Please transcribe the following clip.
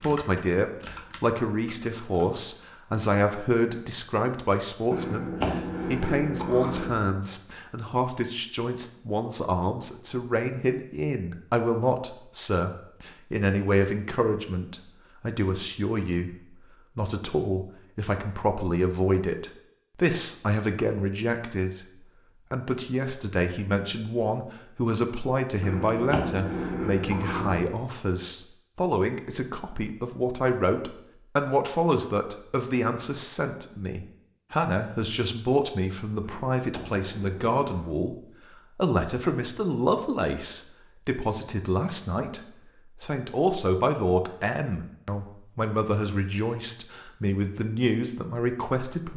Thought, my dear, like a re-stiff horse, as I have heard described by sportsmen, he pains one's hands, and half disjoints one's arms to rein him in. I will not, sir, in any way of encouragement, I do assure you, not at all, if I can properly avoid it. This I have again rejected, and but yesterday he mentioned one who was applied to him by letter, making high offers. Following is a copy of what I wrote, and what follows that of the answer sent me. Hannah has just brought me from the private place in the garden wall a letter from Mr. Lovelace, deposited last night, signed also by Lord M. My mother has rejoiced me with the news that my requested